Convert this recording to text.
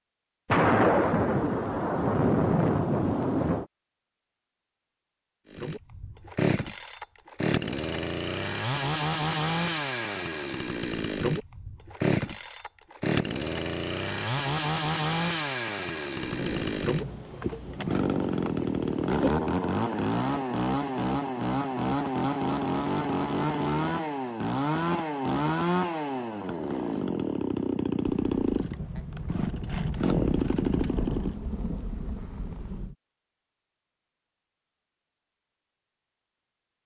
(no speech)